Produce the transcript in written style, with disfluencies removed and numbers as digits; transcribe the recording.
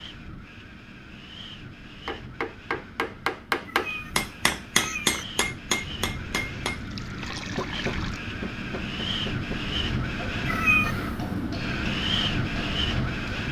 (no speech)